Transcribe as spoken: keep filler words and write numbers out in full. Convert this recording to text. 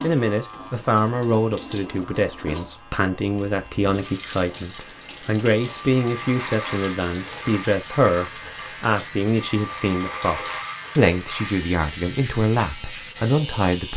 In a minute the farmer rode up to the two pedestrians, panting with actonic excitement, and Grace, being a few steps in advance, he addressed her, asking if she had seen the crop. At length she drew the article into her lap and untied the